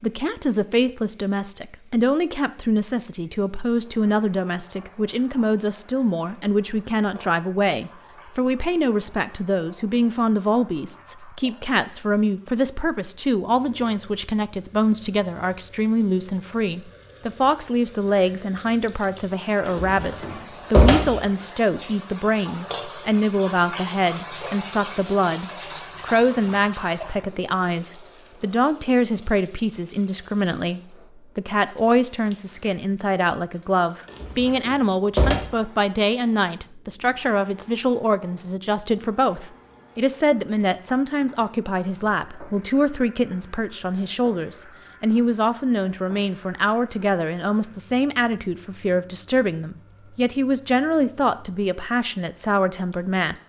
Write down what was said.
The cat is a faithless domestic, and only kept through necessity to oppose to another domestic which incommodes us still more, and which we cannot drive away. For we pay no respect to those who, being fond of all beasts, keep cats for amuse. For this purpose, too, all the joints which connect its bones together are extremely loose and free. The fox leaves the legs and hinder parts of a hare or rabbit. The weasel and stoat eat the brains, and nibble about the head, and suck the blood. Crows and magpies peck at the eyes. The dog tears his prey to pieces indiscriminately. The cat always turns the skin inside out like a glove. Being an animal which hunts both by day and night, the structure of its visual organs is adjusted for both. It is said that Manette sometimes occupied his lap, while 2 or 3 kittens perched on his shoulders, and he was often known to remain for an hour together in almost the same attitude for fear of disturbing them. Yet he was generally thought to be a passionate, sour-tempered man.